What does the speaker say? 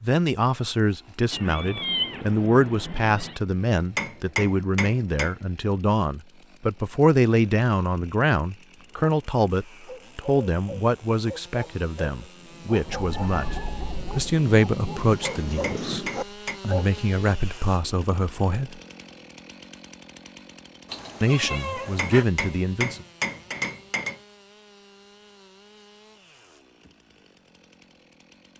Then the officers dismounted, and the word was passed to the men that they would remain there until dawn. But before they lay down on the ground, Colonel Talbot told them what was expected of them, which was much. Christian Weber approached the negroes, and making a rapid pass over her forehead, nation was given to the invincible.